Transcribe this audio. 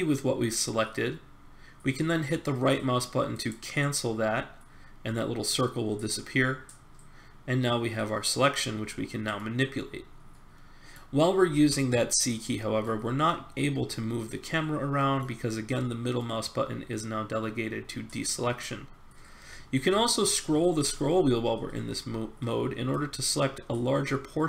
with what we've selected, we can then hit the right mouse button to cancel that, and that little circle will disappear. And now we have our selection, which we can now manipulate. While we're using that C key, however, we're not able to move the camera around because, again, the middle mouse button is now delegated to deselection. You can also scroll the scroll wheel while we're in this mode in order to select a larger portion